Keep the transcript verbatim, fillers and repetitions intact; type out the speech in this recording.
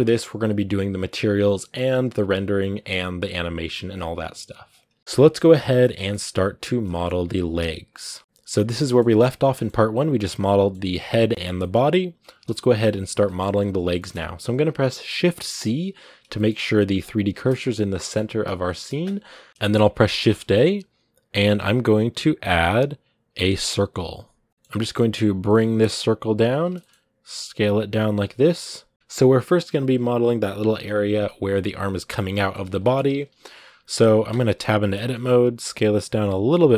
For this, we're going to be doing the materials and the rendering and the animation and all that stuff. So let's go ahead and start to model the legs. So this is where we left off in part one. We just modeled the head and the body. Let's go ahead and start modeling the legs now. So I'm going to press Shift C to make sure the three D cursor is in the center of our scene. And then I'll press Shift A and I'm going to add a circle. I'm just going to bring this circle down, scale it down like this. So we're first going to be modeling that little area where the arm is coming out of the body. So I'm going to tab into edit mode, scale this down a little bit